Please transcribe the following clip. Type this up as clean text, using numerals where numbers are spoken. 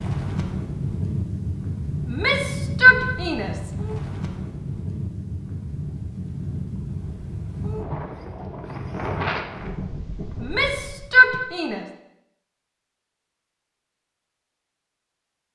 Mr. Penis. Mr. Penis.